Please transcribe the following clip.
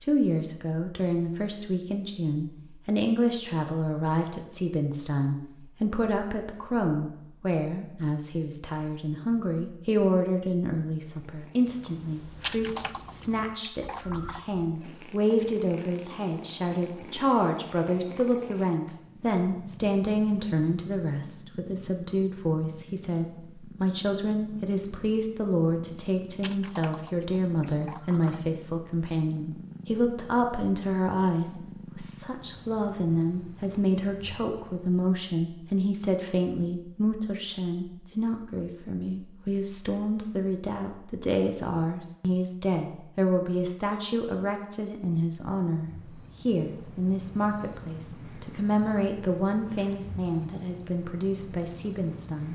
2 years ago, during the first week in June, an English traveller arrived at Siebenstein, and put up at the Krone, where, as he was tired and hungry, he ordered an early supper. Instantly, Fritz snatched it from his hand, waved it over his head, shouted, "Charge, brothers, fill up your ranks!" Then, standing and turning to the rest, with a subdued voice, he said, "My children, it has pleased the Lord to take to himself your dear mother and my faithful companion." He looked up into her eyes with such love in them as made her choke with emotion, and he said faintly, "Mutterchen, do not grieve for me. We have stormed the redoubt. The day is ours. He is dead. There will be a statue erected in his honor here in this marketplace to commemorate the one famous man that has been produced by Siebenstein.